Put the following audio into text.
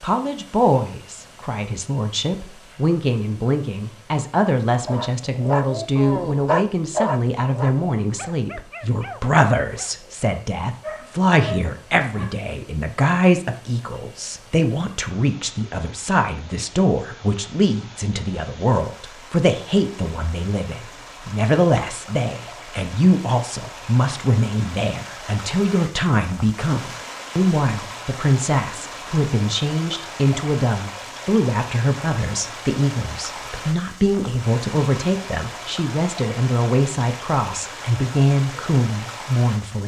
"College boys!" cried his lordship, winking and blinking, as other less majestic mortals do when awakened suddenly out of their morning sleep. "Your brothers," said Death, "fly here every day in the guise of eagles. They want to reach the other side of this door, which leads into the other world, for they hate the one they live in. Nevertheless, they, and you also, must remain there until your time be come." Meanwhile, the princess, who had been changed into a dove, flew after her brothers, the eagles, but not being able to overtake them, she rested under a wayside cross and began cooing mournfully.